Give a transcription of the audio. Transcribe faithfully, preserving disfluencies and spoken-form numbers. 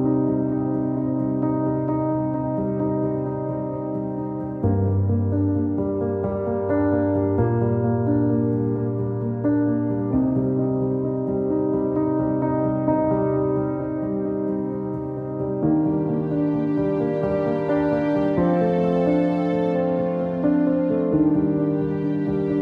(no speech)